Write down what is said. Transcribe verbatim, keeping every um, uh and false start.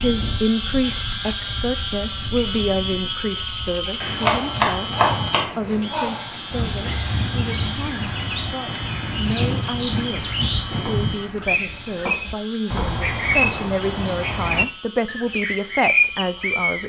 His increased expertness will be of increased service to himself, of increased service to his clients, but no idea will be the better served by reasoning it. Eventually there is no attire. The better will be the effect, as you are a